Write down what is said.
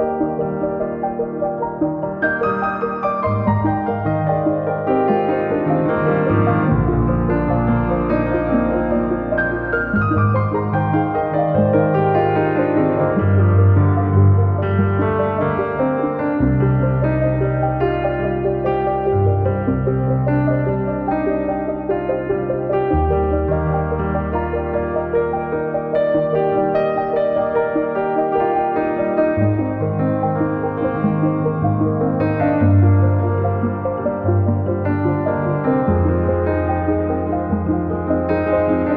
(no speech)